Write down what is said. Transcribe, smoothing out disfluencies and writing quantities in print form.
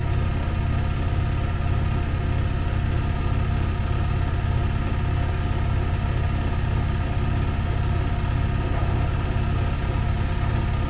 (no speech)